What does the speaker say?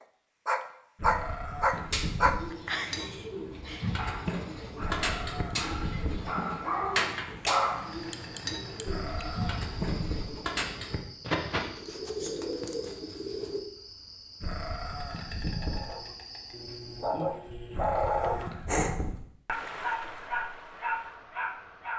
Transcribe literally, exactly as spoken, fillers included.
(no speech)